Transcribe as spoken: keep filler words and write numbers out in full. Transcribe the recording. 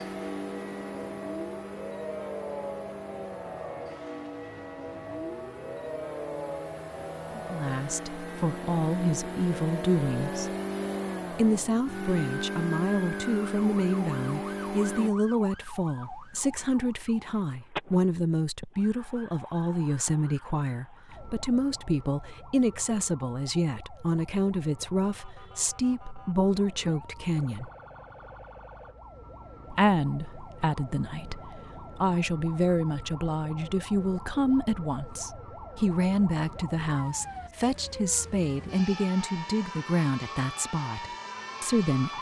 Last, for all his evil doings. In the South Branch, a mile or two from the main valley, is the Illilouette Fall, six hundred feet high, one of the most beautiful of all the Yosemite Choir, but to most people inaccessible as yet on account of its rough, steep, boulder-choked canyon. "And," added the knight, "I shall be very much obliged if you will come at once." He ran back to the house, fetched his spade, and began to dig the ground at that spot. Sir then